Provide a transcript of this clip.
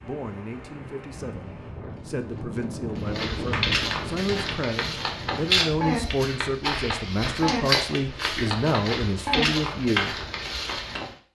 born in 1857, said the provincial biographer. Cyrus Cragg, better known in sporting circles as the Master of Parksley, is now in his 40th year.